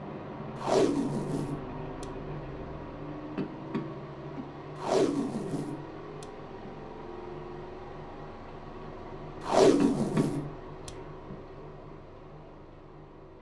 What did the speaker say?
(no speech)